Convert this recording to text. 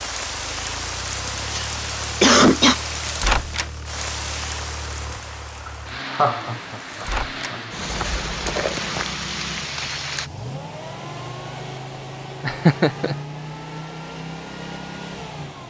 (no speech)